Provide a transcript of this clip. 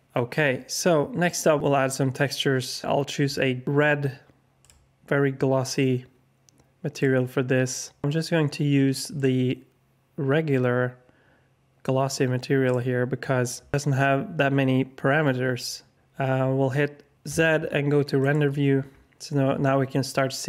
Okay, so next up we'll add some textures. I'll choose a red, very glossy material for this. I'm just going to use the regular glossy material here because it doesn't have that many parameters. We'll hit Z and go to render view. So now we can start seeing